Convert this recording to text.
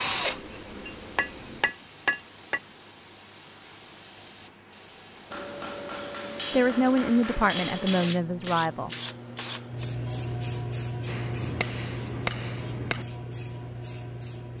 There was no one in the department at the moment of his arrival.